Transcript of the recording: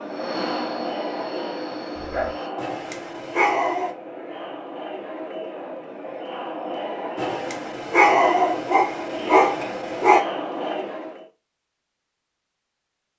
(no speech)